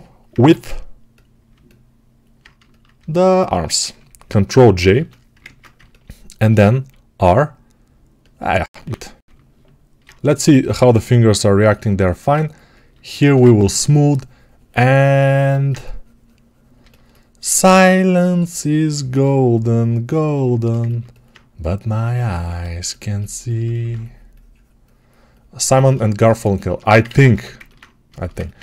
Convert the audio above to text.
with the arms. Control J and then R. Let's see how the fingers are reacting. They're fine. Here we will smooth, and silence is golden, golden, but my eyes can see. Simon and Garfunkel, I think.